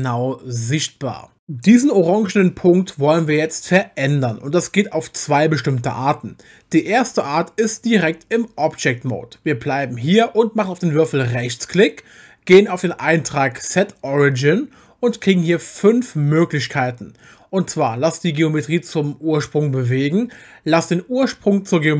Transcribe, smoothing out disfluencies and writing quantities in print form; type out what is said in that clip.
genau sichtbar. Diesen orangenen Punkt wollen wir jetzt verändern und das geht auf zwei bestimmte Arten. Die erste Art ist direkt im Object Mode. Wir bleiben hier und machen auf den Würfel Rechtsklick, gehen auf den Eintrag Set Origin und kriegen hier 5 Möglichkeiten. Und zwar, lass die Geometrie zum Ursprung bewegen, lass den Ursprung zur Geometrie